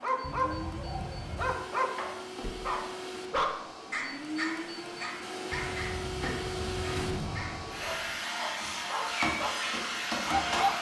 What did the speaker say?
(no speech)